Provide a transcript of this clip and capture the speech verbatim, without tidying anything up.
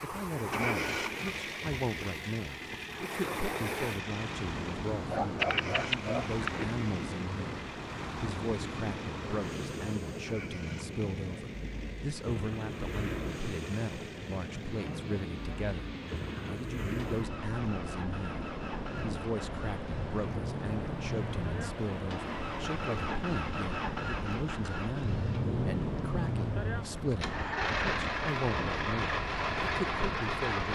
If I let it now, which I won't right now, it could quickly fill the drive chamber with raw food and leave those animals in here. His voice cracked and broke as anger choked him and spilled over. This overlapped the under of pitted metal, large plates riveted together. Why did you leave those animals in here? His voice cracked and broke as anger choked him and spilled over. Shaped like a plant, yet with the motions of an animal, and cracking, splitting, which I won't let now. It could quickly fill the